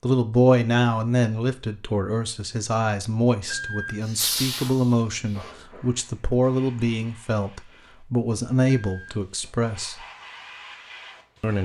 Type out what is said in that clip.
The little boy now and then lifted toward Ursus his eyes moist with the unspeakable emotion which the poor little being felt, but was unable to express.